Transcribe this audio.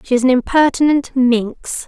She's an impertinent minx.